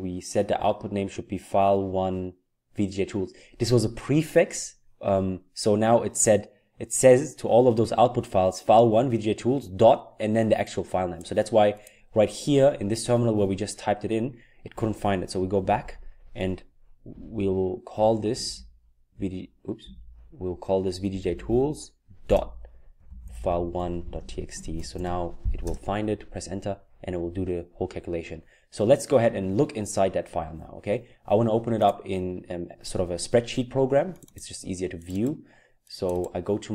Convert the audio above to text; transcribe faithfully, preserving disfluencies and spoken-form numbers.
we said the output name should be file one V D J tools. This was a prefix. Um, so now it said, it says to all of those output files, file one V D J tools dot, and then the actual file name. So that's why right here in this terminal where we just typed it in, it couldn't find it. So we go back and we'll call this V D, oops, we'll call this V D J tools dot file one dot T X T. So now it will find it, press enter, and it will do the whole calculation. So let's go ahead and look inside that file now, okay? I want to open it up in um, sort of a spreadsheet program. It's just easier to view. So I go to